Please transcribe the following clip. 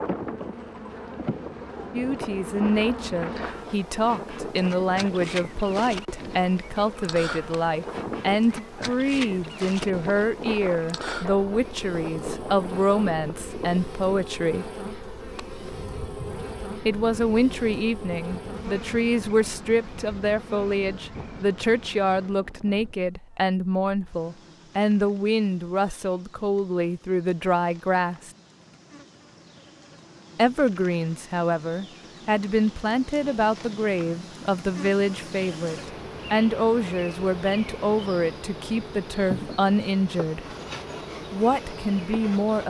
Beauties in nature. He talked in the language of polite and cultivated life, and breathed into her ear the witcheries of romance and poetry. It was a wintry evening. The trees were stripped of their foliage, the churchyard looked naked and mournful, and the wind rustled coldly through the dry grass. Evergreens, however, had been planted about the grave of the village favorite, and osiers were bent over it to keep the turf uninjured. What can be more